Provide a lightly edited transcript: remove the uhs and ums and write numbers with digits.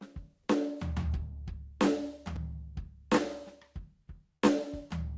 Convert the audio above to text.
(no speech)